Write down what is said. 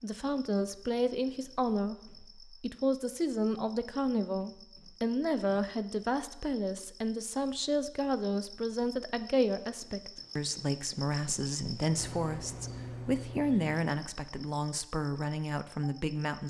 The fountains played in his honor. It was the season of the carnival, and never had the vast palace and the sumptuous gardens presented a gayer aspect. Lakes, morasses, and dense forests, with here and there an unexpected long spur running out from the big mountains